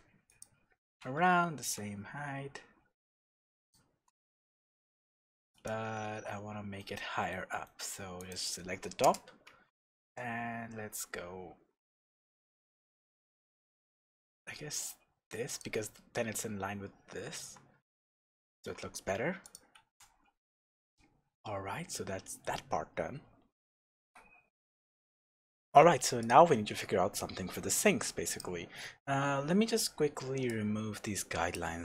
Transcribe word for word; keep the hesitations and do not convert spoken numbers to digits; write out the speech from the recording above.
around the same height, but I want to make it higher up. So just select the top and let's go, I guess this, because then it's in line with this, so it looks better. Alright, so that's that part done. Alright, so now we need to figure out something for the sinks, basically. Uh, let me just quickly remove these guidelines